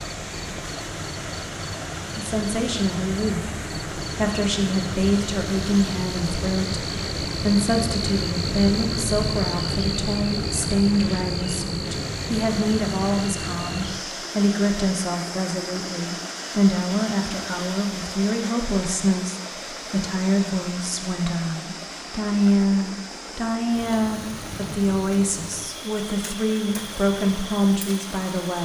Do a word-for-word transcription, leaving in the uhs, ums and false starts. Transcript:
A sensation of relief after she had bathed her aching head and throat, then substituted a thin silk wrap for the torn, stained ragged suit. He had need of all his calm, and he gripped himself resolutely, and hour after hour, with weary hopelessness, the tired voice went on. Diane, Diane, of the oasis, with the three broken palm trees by the way.